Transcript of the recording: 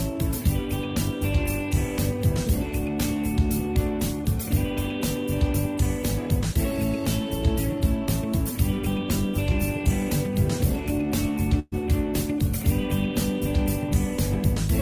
(no speech)